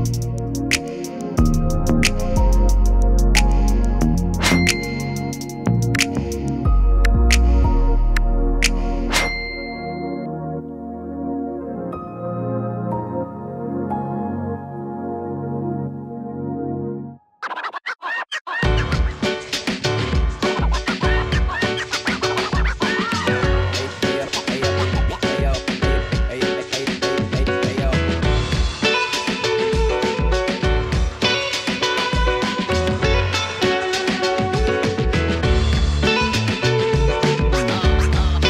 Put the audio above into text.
(no speech)